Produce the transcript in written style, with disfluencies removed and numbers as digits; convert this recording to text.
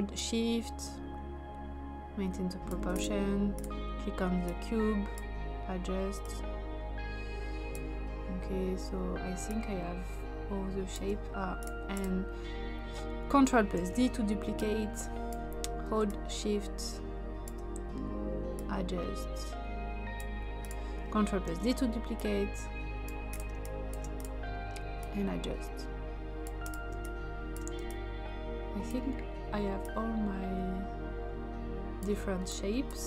Shift, maintain the proportion, click on the cube, adjust. Okay, so I think I have all the shape, and Ctrl+D to duplicate, hold Shift, adjust, Ctrl+D to duplicate, and adjust. I think I have all my different shapes.